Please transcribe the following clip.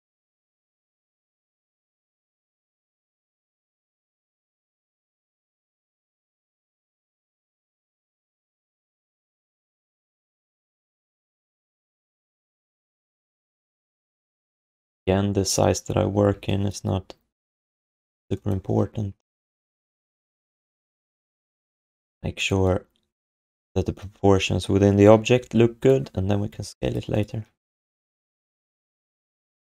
Again, the size that I work in is not super important. Make sure that the proportions within the object look good, and then we can scale it later.